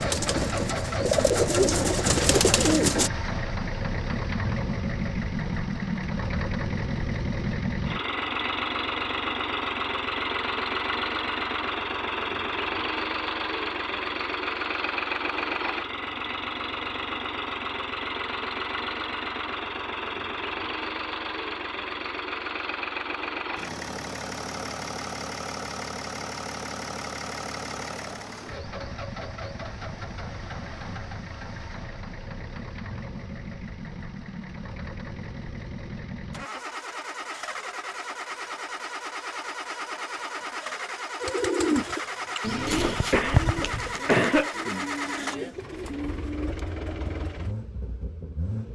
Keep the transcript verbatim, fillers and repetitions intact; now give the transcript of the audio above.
(no speech)